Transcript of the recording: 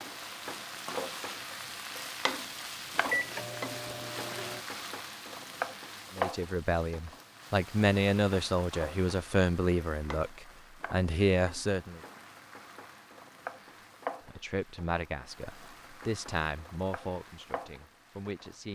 Native rebellion. Like many another soldier, he was a firm believer in luck. And here, certainly, a trip to Madagascar. This time, more fort constructing, from which it seemed